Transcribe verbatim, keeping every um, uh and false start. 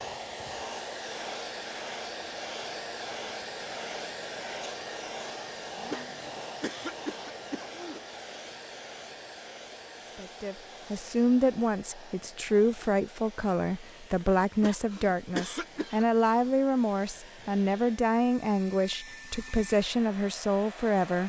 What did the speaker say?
Assumed at once its true frightful color, the blackness of darkness, and a lively remorse, a never dying anguish, took possession of her soul forever.